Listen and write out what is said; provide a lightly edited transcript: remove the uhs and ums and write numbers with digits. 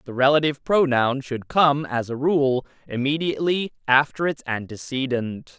The relative pronoun should come, as a rule, immediately after its antecedent.